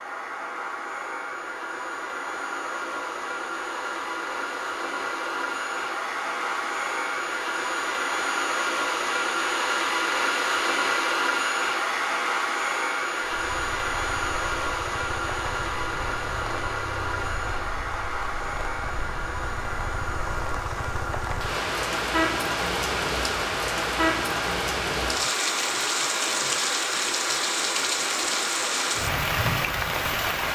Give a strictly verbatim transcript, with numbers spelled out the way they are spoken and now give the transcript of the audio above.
(no speech)